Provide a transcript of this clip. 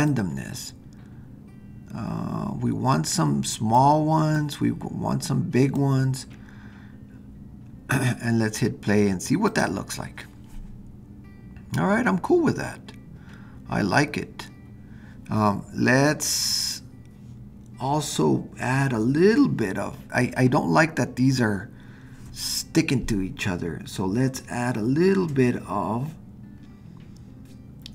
randomness. We want some small ones. We want some big ones. And let's hit play and see what that looks like. All right, I'm cool with that. I like it. Let's also add a little bit of, I don't like that these are sticking to each other. So let's add a little bit of